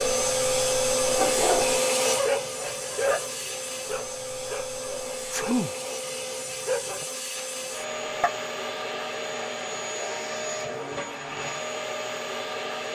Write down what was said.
(no speech)